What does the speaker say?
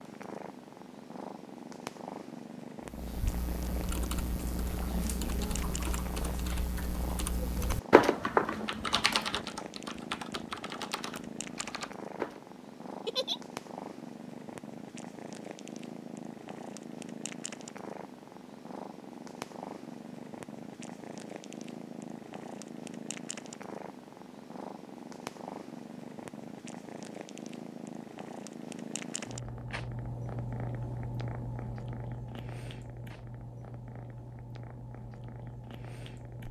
(no speech)